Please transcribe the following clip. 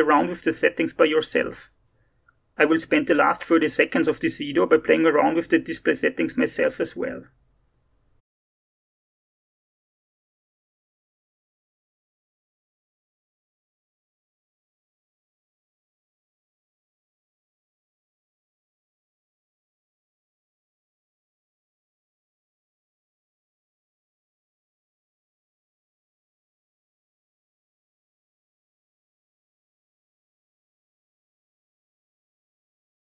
around with the settings by yourself. I will spend the last 30 seconds of this video by playing around with the display settings myself as well.